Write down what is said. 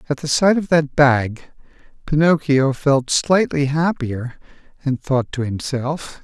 At the sight of that bag, Pinocchio felt slightly happier and thought to himself,